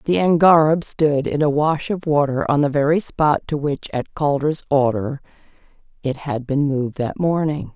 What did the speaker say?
The angareb stood in a wash of water on the very spot to which, at Calder's order, it had been moved that morning.